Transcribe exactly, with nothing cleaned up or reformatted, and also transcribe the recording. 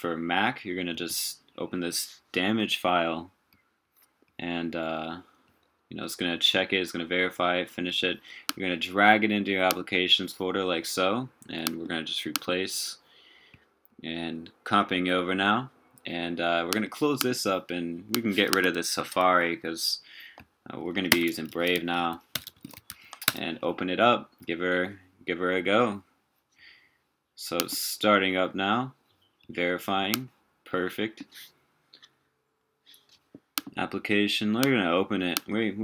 for Mac, you're going to just open this damage file, and uh, you know, it's going to check it, it's going to verify it, finish it. You're going to drag it into your applications folder like so, and we're going to just replace and copying over now. And uh, we're going to close this up, and we can get rid of this Safari because uh, we're going to be using Brave now. And open it up, give her, give her a go. So it's starting up now, verifying, perfect. Application, we're going to open it. We